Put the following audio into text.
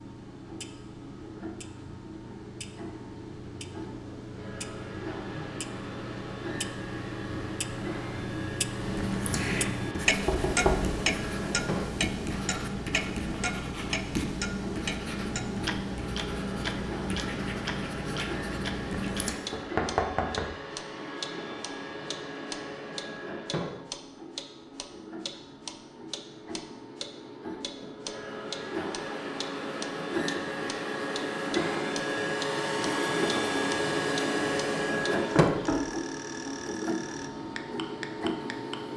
(no speech)